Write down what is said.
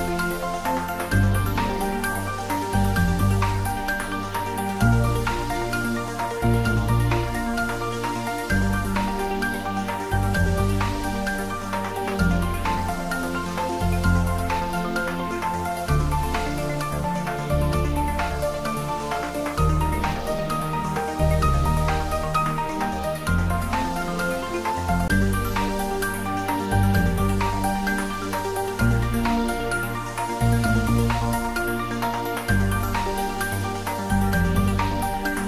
(no speech)